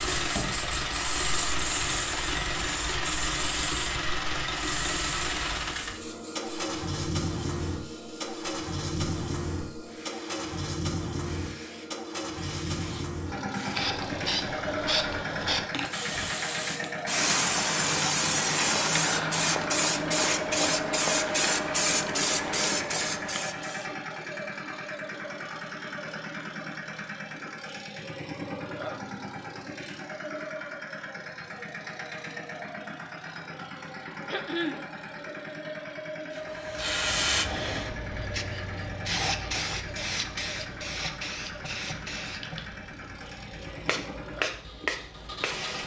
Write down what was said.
(no speech)